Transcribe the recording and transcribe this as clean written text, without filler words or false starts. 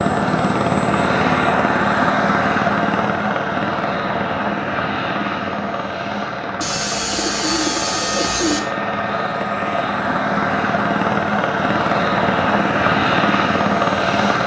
(no speech)